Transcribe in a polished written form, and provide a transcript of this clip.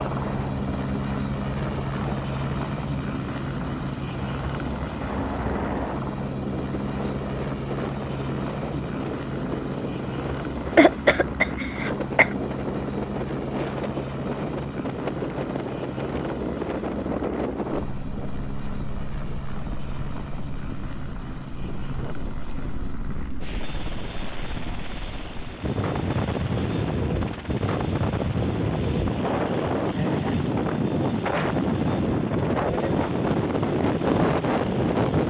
(no speech)